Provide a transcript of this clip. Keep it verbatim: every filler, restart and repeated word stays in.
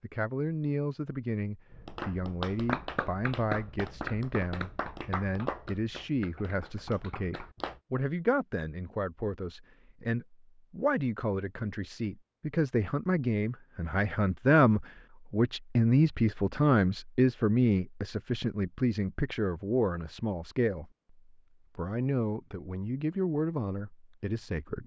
The cavalier kneels at the beginning, the young lady by and by gets tamed down, and then it is she who has to supplicate. "What have you got, then?" inquired Porthos. "And why do you call it a country seat?" "Because they hunt my game, and I hunt them, which in these peaceful times is for me a sufficiently pleasing picture of war on a small scale. For I know that when you give your word of honor, it is sacred."